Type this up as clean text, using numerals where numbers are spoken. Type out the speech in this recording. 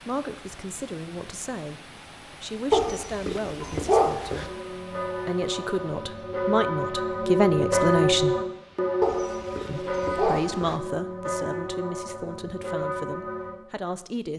Margaret was considering what to say. She wished to stand well with Mrs. Thornton, and yet she could not, might not, give any explanation. Praised Martha, the servant whom Mrs. Thornton had found for them, had asked Edith